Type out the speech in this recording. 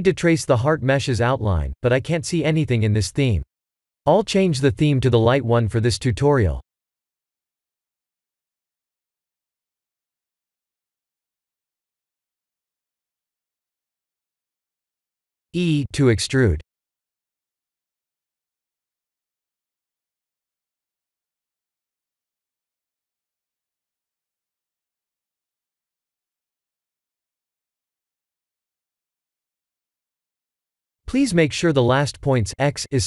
to trace the heart mesh's outline, but I can't see anything in this theme. I'll change the theme to the light one for this tutorial. E to extrude. Please make sure the last points X is